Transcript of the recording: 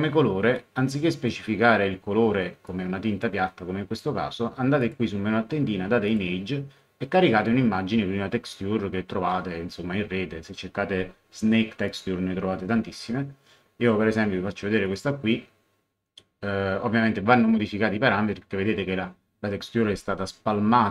Come colore, anziché specificare il colore come una tinta piatta, come in questo caso, andate qui sul menu a tendina, date Image e caricate un'immagine di una texture che trovate insomma in rete. Se cercate Snake Texture ne trovate tantissime. Io per esempio vi faccio vedere questa qui. Ovviamente vanno modificati i parametri perché vedete che la texture è stata spalmata